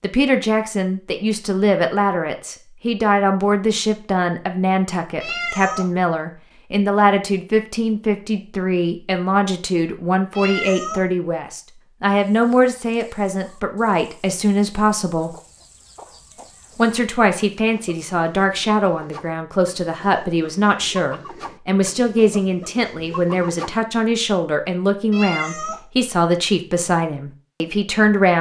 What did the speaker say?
The Peter Jackson that used to live at Latoretz, he died on board the ship Dun of Nantucket, Captain Miller, in the latitude 1553 and longitude 148.30 west. I have no more to say at present, but write as soon as possible. Once or twice he fancied he saw a dark shadow on the ground close to the hut, but he was not sure, and was still gazing intently when there was a touch on his shoulder, and looking round, he saw the chief beside him. He turned round